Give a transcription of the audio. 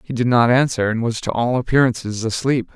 He did not answer and was to all appearances asleep.